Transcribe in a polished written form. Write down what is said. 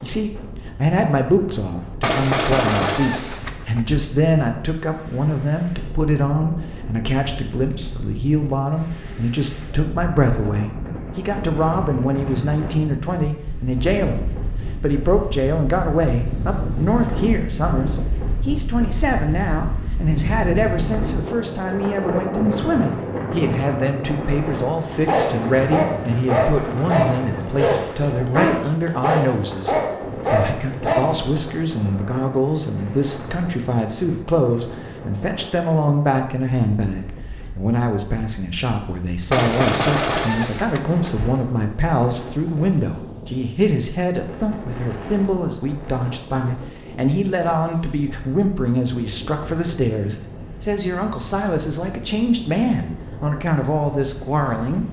You see, I had my boots off to unplug my feet, and just then I took up one of them to put it on, and I catched a glimpse of the heel bottom, and it just took my breath away. He got to robbing when he was 19 or 20, and they jailed him. But he broke jail and got away, up north here, Summers. He's 27 now, and has had it ever since the first time he ever went in swimming. He had them 2 papers all fixed and ready, and he had put one of them in place of t'other right under our noses. So I got the false whiskers and the goggles and this countrified suit of clothes and fetched them along back in a handbag. And when I was passing a shop where they sell all sorts of things, I got a glimpse of one of my pals through the window. She hit his head a thump with her thimble as we dodged by, and he let on to be whimpering as we struck for the stairs. Says your Uncle Silas is like a changed man on account of all this quarreling.